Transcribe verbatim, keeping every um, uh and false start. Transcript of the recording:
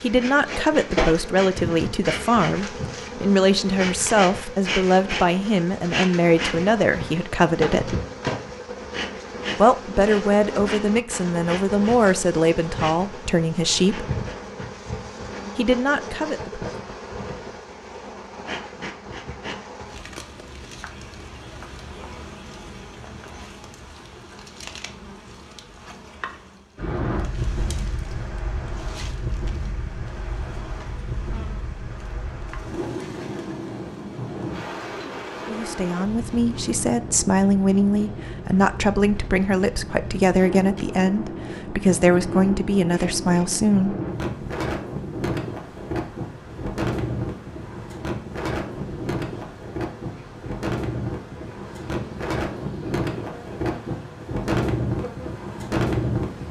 He did not covet the post relatively to the farm. In relation to herself, as beloved by him and unmarried to another, he had coveted it. "Well, better wed over the mixen than over the moor," said Laban Tall, turning his sheep. He did not covet the post. "Stay on with me," she said, smiling winningly, and not troubling to bring her lips quite together again at the end, because there was going to be another smile soon.